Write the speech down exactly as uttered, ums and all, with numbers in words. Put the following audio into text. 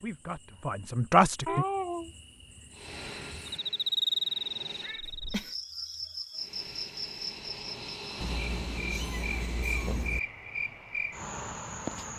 We've got to find some drastic...